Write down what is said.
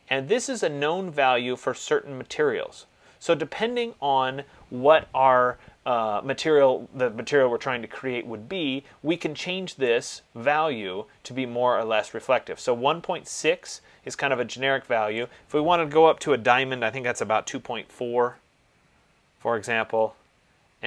And this is a known value for certain materials. So depending on what our the material we're trying to create would be, we can change this value to be more or less reflective. So 1.6 is kind of a generic value. If we want to go up to a diamond, I think that's about 2.4, for example.